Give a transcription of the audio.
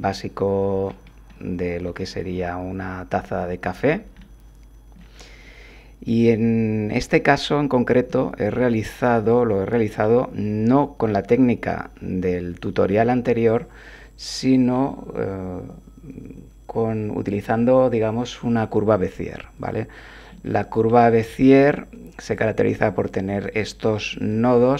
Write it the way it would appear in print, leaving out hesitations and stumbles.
básico de lo que sería una taza de café. Y en este caso en concreto lo he realizado no con la técnica del tutorial anterior, sino utilizando, digamos, una curva Bézier, ¿vale? La curva Bézier se caracteriza por tener estos nodos